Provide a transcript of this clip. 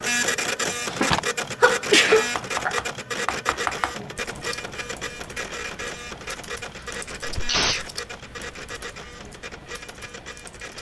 (no speech)